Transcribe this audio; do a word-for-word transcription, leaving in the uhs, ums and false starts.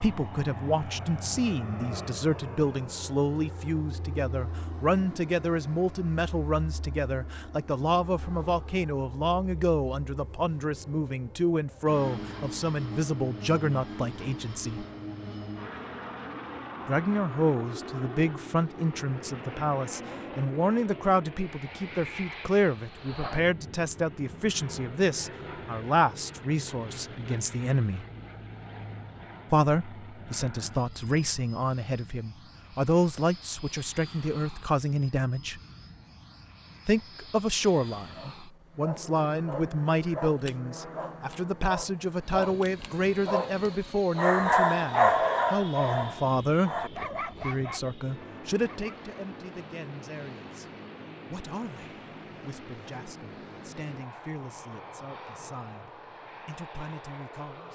People could have watched and seen these deserted buildings slowly fuse together, run together as molten metal runs together, like the lava from a volcano of long ago under the ponderous moving to and fro of some invisible juggernaut-like agency. Dragging her hose to the big front entrance of the palace, and warning the crowded people to keep their feet clear of it, we prepared to test out the efficiency of this, our last resource against the enemy. "Father," he sent his thoughts racing on ahead of him, "are those lights which are striking the earth causing any damage?" Think of a shoreline, once lined with mighty buildings, after the passage of a tidal wave greater than ever before known to man. "How long, Father," queried Sarka, "should it take to empty the Gens areas?" "What are they?" whispered Jaska, standing fearlessly at Sarka's side. "Interplanetary cars?